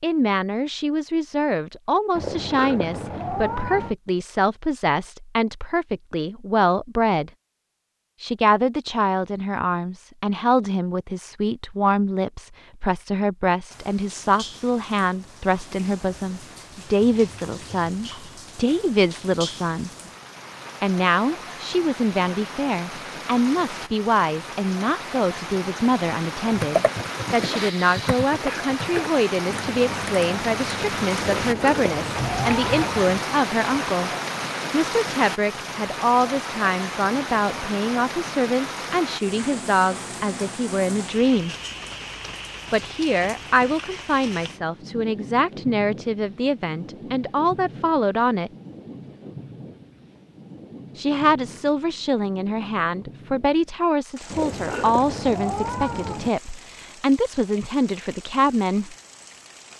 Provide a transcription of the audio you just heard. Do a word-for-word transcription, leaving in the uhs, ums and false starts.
In manner she was reserved, almost to shyness, but perfectly self-possessed and perfectly well-bred. She gathered the child in her arms and held him with his sweet, warm lips pressed to her breast and his soft little hand thrust in her bosom. David's little son, David's little son. And now she was in Vanity Fair, and must be wise and not go to David's mother unattended. That she did not grow up a country hoyden is to be explained by the strictness of her governess and the influence of her uncle. Mister Tebrick had all this time gone about paying off his servants and shooting his dogs as if he were in a dream. But here I will confine myself to an exact narrative of the event and all that followed on it. She had a silver shilling in her hand, for Betty Towers had told her all servants expected a tip, and this was intended for the cabmen.